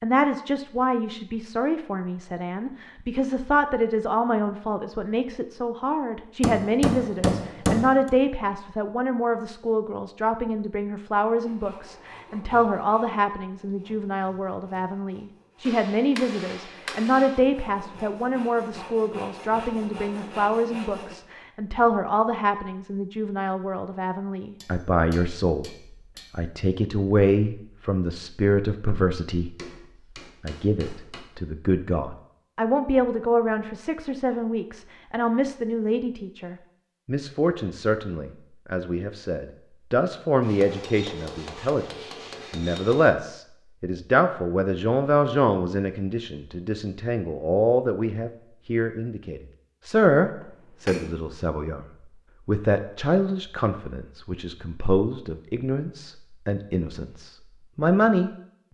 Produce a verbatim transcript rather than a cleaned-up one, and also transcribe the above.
"And that is just why you should be sorry for me," said Anne, "because the thought that it is all my own fault is what makes it so hard." She had many visitors, and not a day passed without one or more of the schoolgirls dropping in to bring her flowers and books and tell her all the happenings in the juvenile world of Avonlea. She had many visitors, and not a day passed without one or more of the schoolgirls dropping in to bring her flowers and books and tell her all the happenings in the juvenile world of Avonlea. "I buy your soul. I take it away from the spirit of perversity. I give it to the good God. I won't be able to go around for six or seven weeks, and I'll miss the new lady teacher." Misfortune certainly, as we have said, does form the education of the intelligent. Nevertheless, it is doubtful whether Jean Valjean was in a condition to disentangle all that we have here indicated. "Sir," said the little Savoyard, with that childish confidence which is composed of ignorance and innocence, "my money."